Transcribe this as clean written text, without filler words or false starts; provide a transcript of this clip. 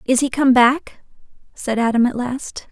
"Is he come back?" said Adam at last.